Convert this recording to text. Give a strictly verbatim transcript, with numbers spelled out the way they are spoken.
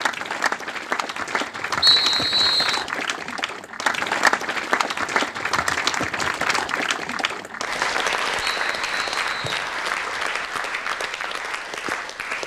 (no speech)